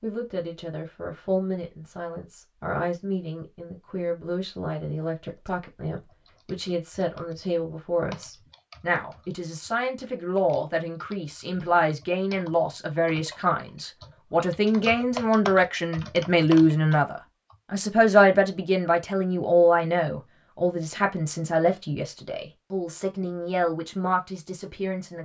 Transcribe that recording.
We looked at each other for a full minute in silence, our eyes meeting in the queer bluish light of the electric pocket lamp which he had set on the table before us. "Now, it is a scientific law that increase implies gain and loss of various kinds. What a thing gains in one direction, it may lose in another. I suppose I had better begin by telling you all I know, all that has happened since I left you yesterday." The full sickening yell which marked his disappearance in the